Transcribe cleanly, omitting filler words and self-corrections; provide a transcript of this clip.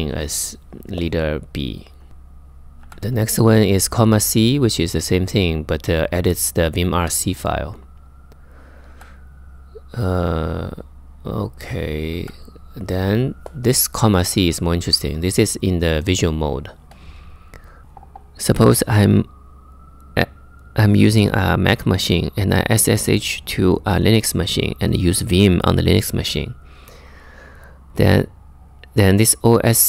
as leader B. The next one is .c, which is the same thing, but edits the vimrc file. Okay, then this .c is more interesting. This is in the visual mode. Suppose I'm using a Mac machine and I SSH to a Linux machine and use Vim on the Linux machine. Then this OS